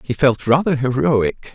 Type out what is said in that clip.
He felt rather heroic.